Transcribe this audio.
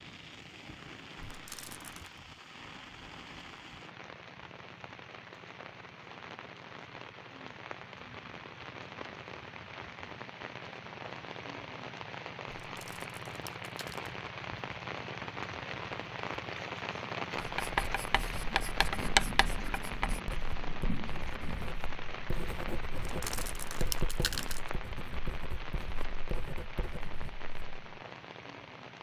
(no speech)